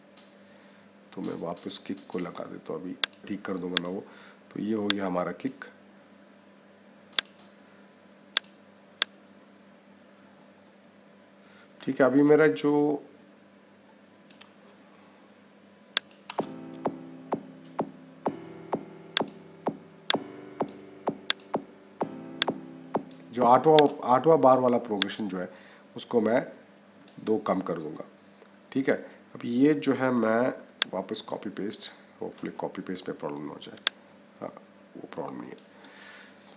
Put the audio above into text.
तो मैं वापस किक को लगा देता हूँ, अभी ठीक कर दूंगा मैं वो। तो ये हो गया हमारा किक। ठीक है, अभी मेरा जो आठवां बार वाला प्रोग्रेशन जो है उसको मैं 2 कम कर दूंगा। ठीक है, अब ये जो है मैं वापस copy paste, hopefully copy paste पे प्रॉब्लम ना हो जाए, हाँ वो प्रॉब्लम नहीं है।